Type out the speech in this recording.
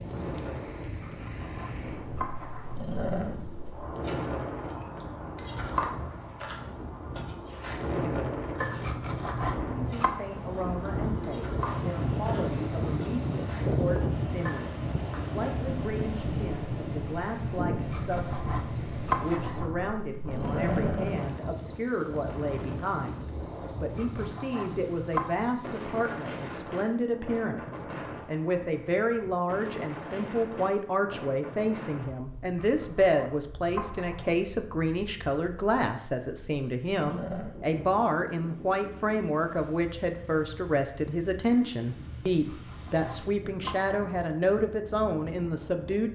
Glass-like substance which surrounded him on every hand obscured what lay behind, but he perceived it was a vast apartment of splendid appearance, and with a very large and simple white archway facing him. And this bed was placed in a case of greenish-colored glass, as it seemed to him, a bar in the white framework of which had first arrested his attention. That sweeping shadow had a note of its own in the subdued